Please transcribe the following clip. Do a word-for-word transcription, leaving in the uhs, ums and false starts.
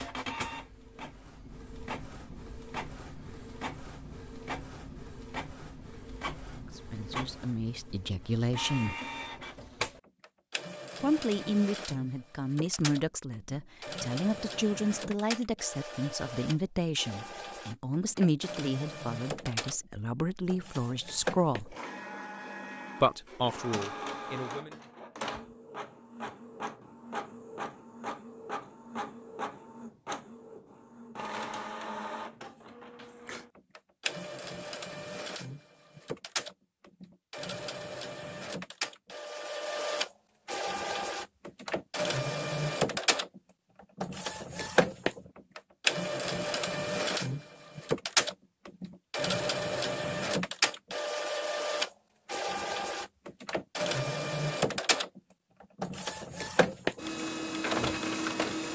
Spencer's amazed ejaculation. Promptly in return had come Miss Murdoch's letter, telling of the children's delighted acceptance of the invitation, and almost immediately had followed Patty's elaborately flourished scrawl. But, after all, in a woman...